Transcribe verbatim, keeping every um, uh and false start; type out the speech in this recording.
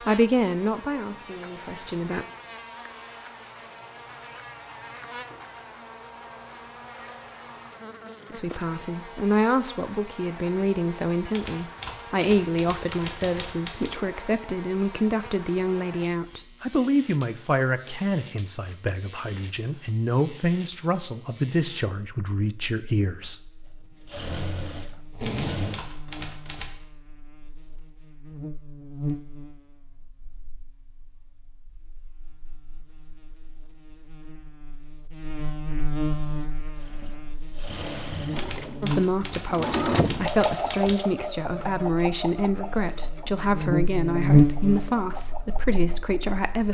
I began not by asking any question about we parted, and I asked what book he had been reading so intently. I eagerly offered my services, which were accepted, and we conducted the young lady out. I believe you might fire a cannon inside a bag of hydrogen, and no faintest rustle of the discharge would reach your ears. Of the master poet, I felt a strange mixture of admiration and regret. She'll have her again, I hope, in the farce, the prettiest creature I ever